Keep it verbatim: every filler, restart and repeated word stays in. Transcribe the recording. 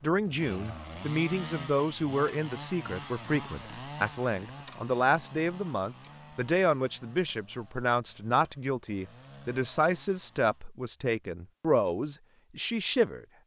During June, the meetings of those who were in the secret were frequent. At length, on the last day of the month, the day on which the bishops were pronounced not guilty, the decisive step was taken. Rose, she shivered.